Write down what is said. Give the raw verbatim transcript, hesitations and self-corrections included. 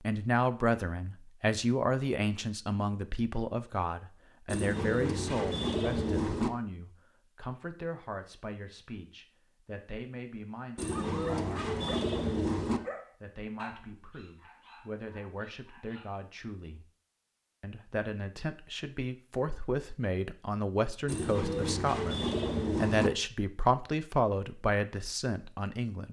And now, brethren, as you are the ancients among the people of God, and their very soul resteth upon you, comfort their hearts by your speech, that they may be mindful that they might be proved whether they worshipped their God truly, and that an attempt should be forthwith made on the western coast of Scotland, and that it should be promptly followed by a descent on England.